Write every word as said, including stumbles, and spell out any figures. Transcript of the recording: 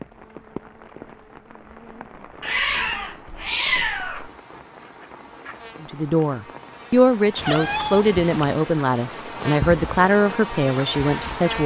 To the door. Pure rich notes floated in at my open lattice, and I heard the clatter of her pail as she went to fetch water.